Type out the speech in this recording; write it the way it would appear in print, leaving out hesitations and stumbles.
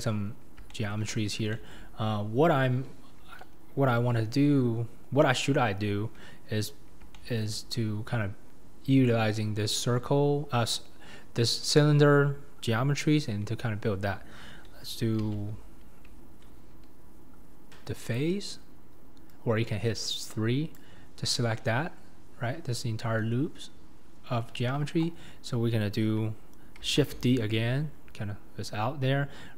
some geometries here. What should I do is to kind of utilizing this circle, this cylinder geometries, and to kind of build that. Let's do the face, or you can hit 3 to select that, right? That's the entire loops of geometry. So we're gonna do Shift D again, kind of is out there.